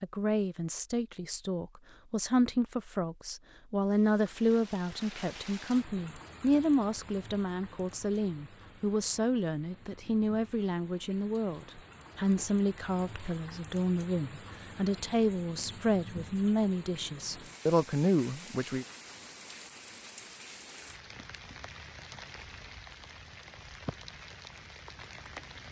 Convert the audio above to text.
a grave and stately stork, was hunting for frogs, while another flew about and kept him company. Near the mosque lived a man called Salim, who was so learned that he knew every language in the world. Handsomely carved pillars adorned the room, and a table was spread with many dishes. Little canoe, which we